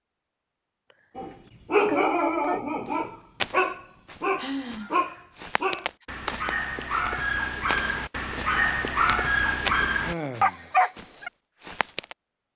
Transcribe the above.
(no speech)